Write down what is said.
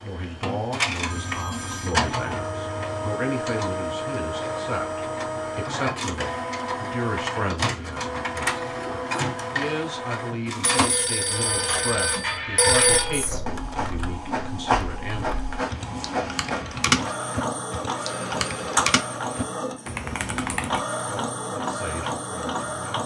nor his dog, nor his ox, nor his ass, nor anything that is his except for the dearest friend that he has on earth. He is, I believe, in some state of mental distress, he is hardly capable of the weak, considerate animal.